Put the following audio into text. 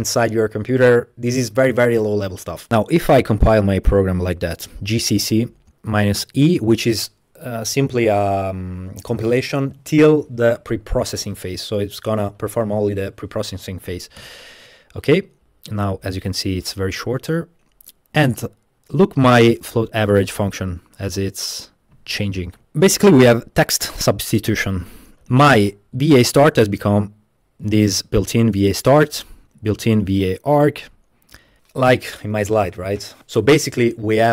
inside your computer. This is very, very low level stuff. Now, if I compile my program like that, gcc -e, which is simply a compilation till the preprocessing phase. So it's gonna perform only the preprocessing phase. Okay, now as you can see, it's very shorter. And look my float average function as it's changing. Basically, we have text substitution. My VA start has become this built-in VA start, built-in VA arc, like in my slide, right? So basically we have